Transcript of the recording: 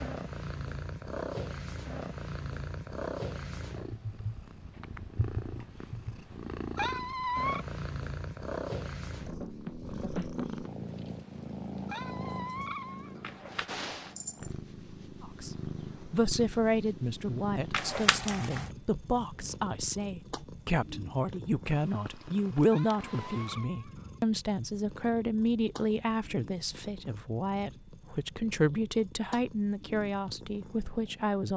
vociferated Mr. Wyatt, still standing. "The box, I say." "Captain Hardy, you cannot, you will not refuse me." Circumstances occurred immediately after this fit of Wyatt, which contributed to heighten the curiosity with which I was